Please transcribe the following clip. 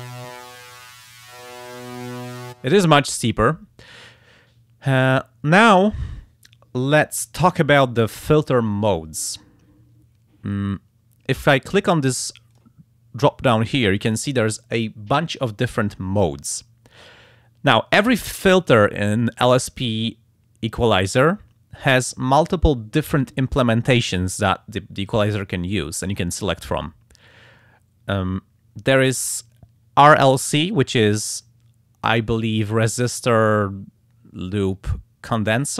It is much steeper. Now, let's talk about the filter modes. If I click on this drop down here, you can see there's a bunch of different modes. Now, every filter in LSP Equalizer has multiple different implementations that the equalizer can use and you can select from. There is RLC, which is, I believe, resistor loop condenser.